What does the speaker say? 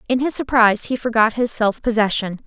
In his surprise, he forgot his self-possession.